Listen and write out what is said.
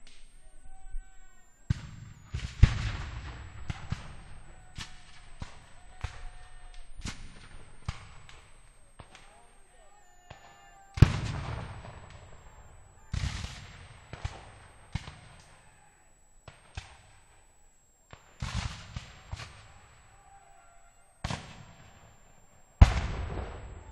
(no speech)